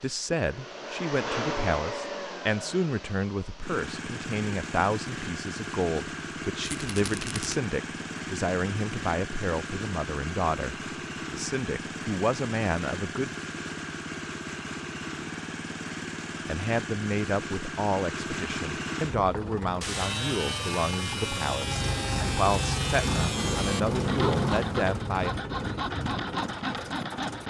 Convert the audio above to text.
This said, she went to the palace, and soon returned with a purse containing 1,000 pieces of gold, which she delivered to the syndic, desiring him to buy apparel for the mother and daughter. The syndic, who was a man of a good and had them made up with all expedition, and daughter were mounted on mules belonging to the palace, whilst Fetnah on another mule led them by